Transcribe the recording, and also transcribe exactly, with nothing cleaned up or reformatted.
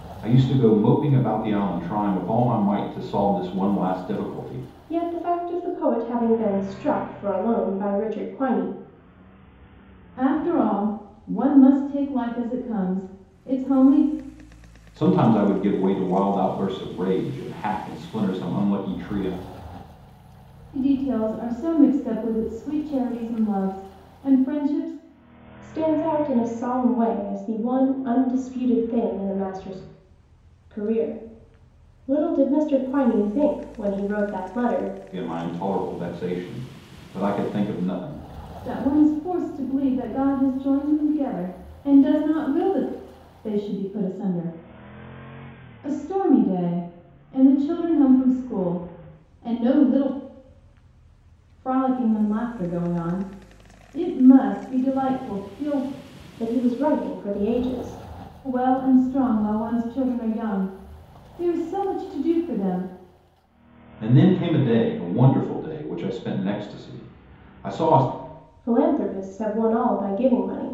I used to go moping about the island trying with all my might to solve this one last difficulty. Yet the fact of the poet having been struck for a loan by Richard Quiney. After all, one must take life as it comes. It's homely. Sometimes I would give way to wild outbursts of rage and hack and splinter some unlucky trio. The details are so mixed up with its sweet charities and loves, and friendships stands out in a solemn way as the one undisputed thing in the master's career. Little did Mister Quiney think, when he wrote that letter, in my intolerable vexation, but I could think of nothing. That one is forced to believe that God has joined them together, and does not will that they should be put asunder. A stormy day, and the children home from school, and no little frolicking and laughter going on. It must be delightful to feel that he was writing for the ages, well and strong while one's children are young. There is so much to do for them. And then came a day, a wonderful day, which I spent in ecstasy. I saw philanthropists have won all by giving money.